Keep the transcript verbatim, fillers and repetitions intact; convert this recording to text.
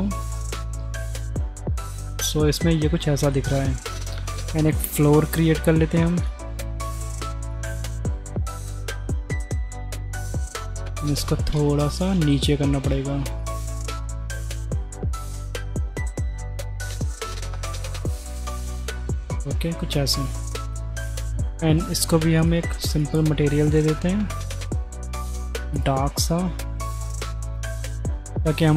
सो इसमें ये कुछ ऐसा दिख रहा है एंड एक फ्लोर क्रिएट कर लेते हैं हम। इसको थोड़ा सा नीचे करना पड़ेगा। ओके कुछ ऐसे एंड इसको भी हम एक सिंपल मटेरियल दे देते हैं डार्क सा, ताकि हम